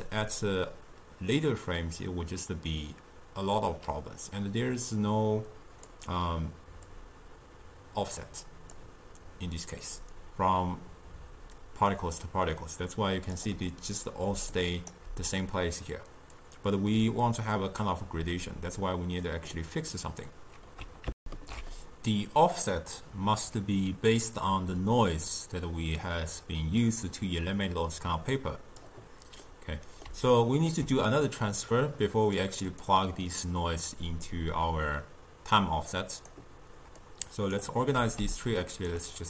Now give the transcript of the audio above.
at later frames, it will just be a lot of problems, and there's no offset in this case from particles to particles. That's why you can see they just all stay the same place here. But we want to have a kind of gradation. That's why we need to actually fix something. The offset must be based on the noise that we has been used to eliminate those kind of paper. Okay, so we need to do another transfer before we actually plug this noise into our time offset. So let's organize these three. Actually, let's just